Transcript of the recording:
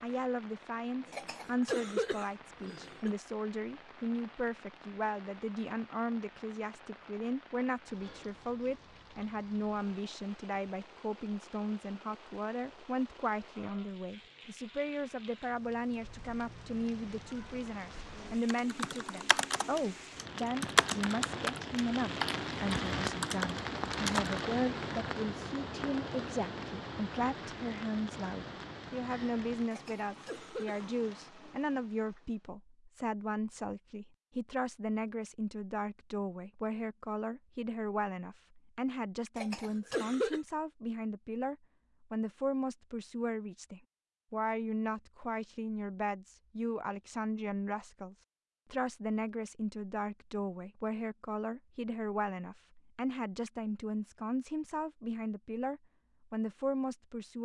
A yell of defiance answered this polite speech, and the soldiery, who knew perfectly well that the unarmed ecclesiastic within were not to be trifled with, and had no ambition to die by coping stones and hot water, went quietly on their way. The superiors of the Parabolani are to come up to me with the 2 prisoners, and the men who took them. Oh, then we must get him enough, answered the Sultana. I have a girl that will suit him exactly, and clapped her hands loud. You have no business with us. We are Jews, and none of your people, said one sulkily. He thrust the negress into a dark doorway, where her collar hid her well enough, and had just time to ensconce himself behind a pillar when the foremost pursuer reached him. Why are you not quietly in your beds, you Alexandrian rascals? Thrust the negress into a dark doorway, where her collar hid her well enough, and had just time to ensconce himself behind a pillar when the foremost pursuer